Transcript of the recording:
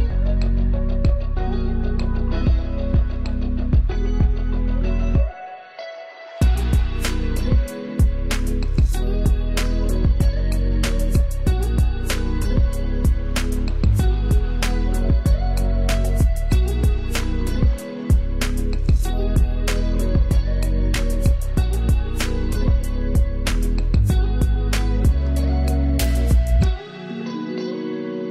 (no speech)